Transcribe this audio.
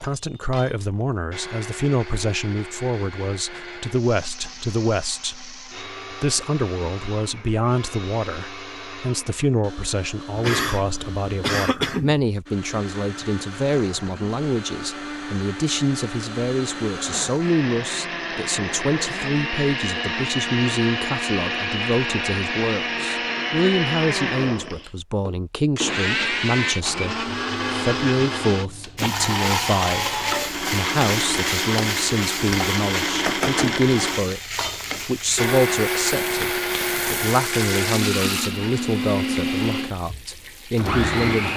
constant cry of the mourners as the funeral procession moved forward was, "To the west, to the west." This underworld was beyond the water, hence the funeral procession always crossed a body of water. Many have been translated into various modern languages, and the editions of his various works are so numerous that some 23 pages of the British Museum catalogue are devoted to his works. William Harrison Ainsworth was born in King Street, Manchester, February 4th, 1805, in a house that has long since been demolished. 20 guineas for it, which Sir Walter accepted, but laughingly handed over to the little daughter, the Lockhart, in whose London